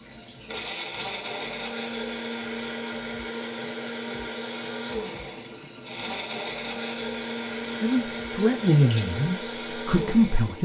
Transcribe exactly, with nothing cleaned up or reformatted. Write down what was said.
Very threatening a man could compel